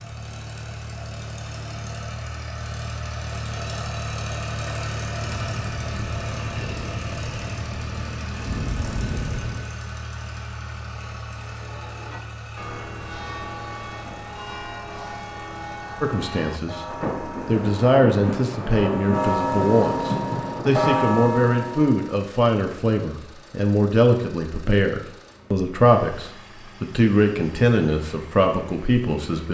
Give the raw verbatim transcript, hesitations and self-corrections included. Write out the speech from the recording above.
circumstances, their desires anticipate mere physical wants. They seek a more varied food of finer flavor and more delicately prepared. In the tropics, the two great contentedness of tropical peoples has been